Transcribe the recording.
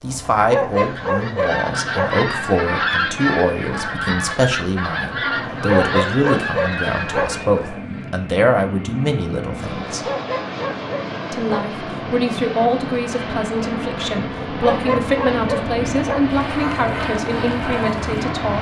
These 5 old wooden walls, an oak floor, and 2 oriels became specially mine, though it was really common ground to us both, and there I would do many little things. To life, running through all degrees of pleasant infliction, blocking the footmen out of places and blackening characters in unpremeditated talk.